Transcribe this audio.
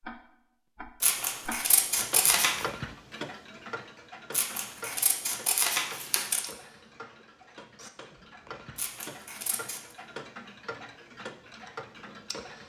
(no speech)